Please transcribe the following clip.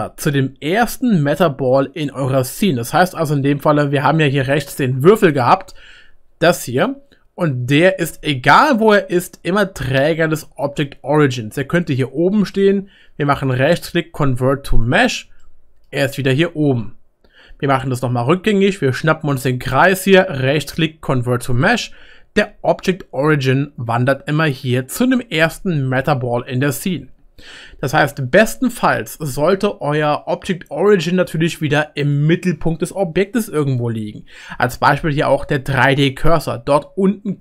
zu dem ersten Metaball in eurer Scene. Das heißt also in dem Falle, wir haben ja hier rechts den Würfel gehabt, das hier, und der ist, egal wo er ist, immer Träger des Object Origins. Er könnte hier oben stehen, wir machen Rechtsklick, Convert to Mesh, er ist wieder hier oben. Wir machen das nochmal rückgängig, wir schnappen uns den Kreis hier, Rechtsklick, Convert to Mesh, der Object Origin wandert immer hier zu dem ersten Metaball in der Scene. Das heißt, bestenfalls sollte euer Object Origin natürlich wieder im Mittelpunkt des Objektes irgendwo liegen. Als Beispiel hier auch der 3D-Cursor. Dort unten